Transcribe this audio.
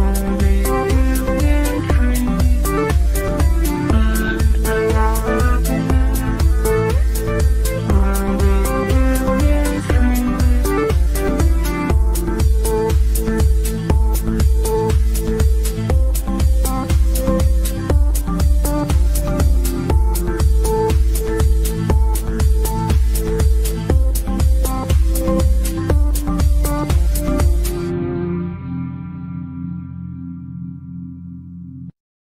(no speech)